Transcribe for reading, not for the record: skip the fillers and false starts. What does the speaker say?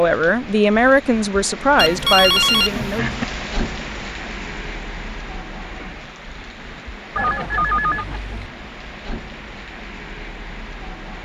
However, the Americans were surprised by receiving a note.